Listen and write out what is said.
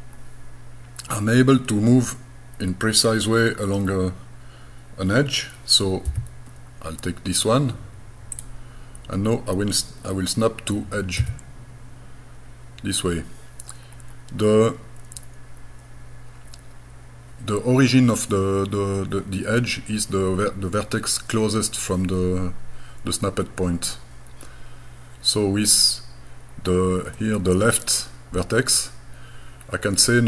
I'm able to move in precise way along an edge, so I'll take this one, and now I will snap to edge this way. The origin of the edge is the vertex closest from the snapped point. So with the left vertex, I can say